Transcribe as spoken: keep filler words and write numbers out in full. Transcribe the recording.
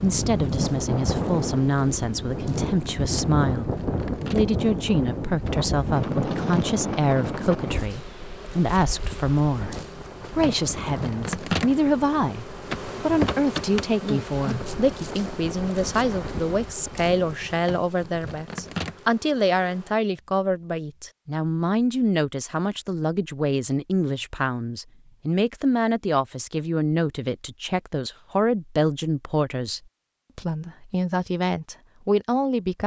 Instead of dismissing his fulsome nonsense with a contemptuous smile, Lady Georgina perked herself up with a conscious air of coquetry, and asked for more. "Gracious heavens! Neither have I. What on earth do you take me for?" They keep increasing the size of the wax scale or shell over their backs, until they are entirely covered by it. Now mind you notice how much the luggage weighs in English pounds, and make the man at the office give you a note of it to check those horrid Belgian porters. In that event, will only be